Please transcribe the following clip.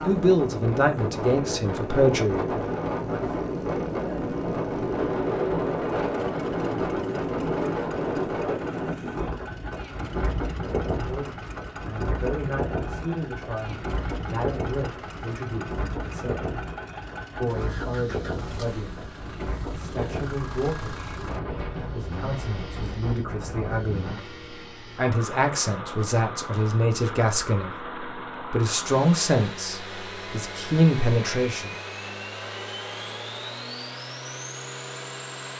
Who builds an indictment against him for perjury? On the very night preceding the trial, Madam Glit introduced into the cell boys Arjun and Claudian. His stature was dwarfish, his countenance was ludicrously ugly, and his accent was that of his native Gascony. But his strong sense, his keen penetration,